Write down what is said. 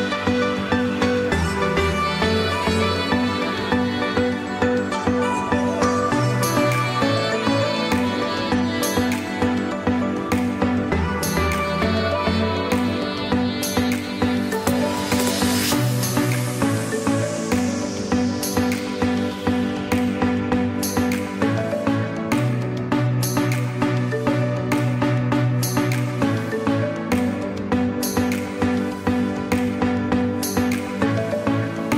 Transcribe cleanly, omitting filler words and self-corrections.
(no speech)